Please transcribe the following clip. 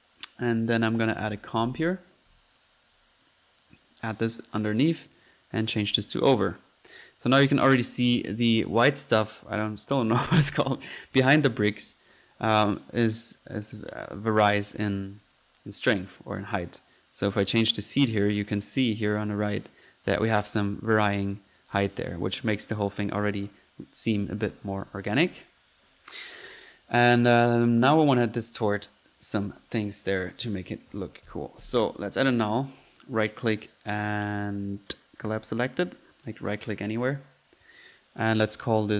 And then I'm going to add a comp here, add this underneath, and change this to over. So now you can already see the white stuff, still don't know what it's called, behind the bricks varies in strength or in height. So if I change the seed here, you can see here on the right that we have some varying height there, which makes the whole thing already seem a bit more organic. And now I want to distort some things there to make it look cool. So let's add a null, right click and collapse selected, like right click anywhere. And let's call this